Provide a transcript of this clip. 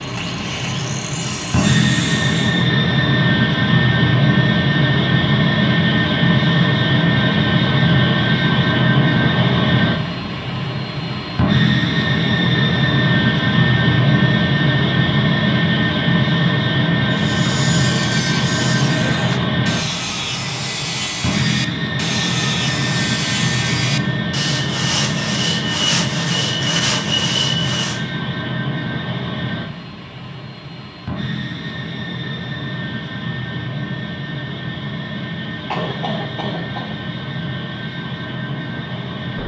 (no speech)